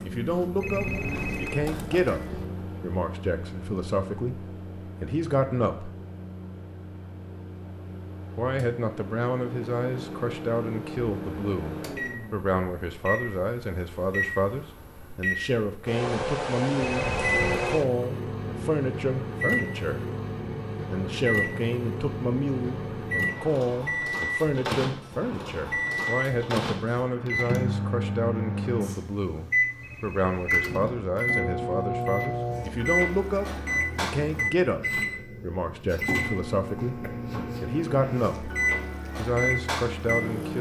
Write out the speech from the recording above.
If you don't look up, you can't get up, remarks Jackson philosophically, and he's gotten up. Why had not the brown of his eyes crushed out and killed the blue? For brown were his father's eyes and his father's father's. And the sheriff came and took my mule and corn and furniture. And the sheriff came and took my mule and corn and furniture. Why had not the brown of his eyes crushed out and killed the blue? For brown were his father's eyes and his father's father's. If you don't look up, you can't get up, remarks Jackson philosophically, and he's gotten up. His eyes crushed out and killed.